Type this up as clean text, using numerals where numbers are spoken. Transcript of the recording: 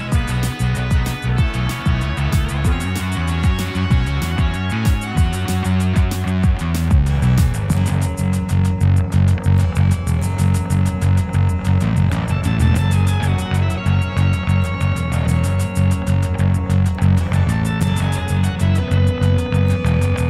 (no speech)